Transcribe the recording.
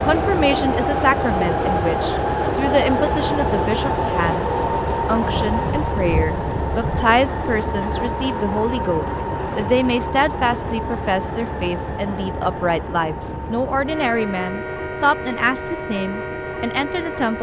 Confirmation is a sacrament in which, through the imposition of the bishop's hands, unction, and prayer, baptized persons receive the Holy Ghost, that they may steadfastly profess their faith and lead upright lives. No ordinary man stopped and asked his name and entered the temple